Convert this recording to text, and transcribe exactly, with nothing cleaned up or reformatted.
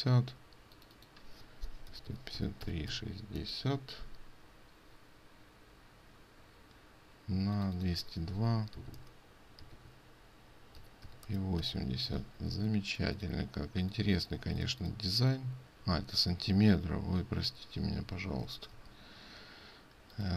сто пятьдесят три шестьдесят на двести два и восемьдесят. Замечательно. Как интересный, конечно, дизайн. А, это сантиметров. Вы простите меня, пожалуйста.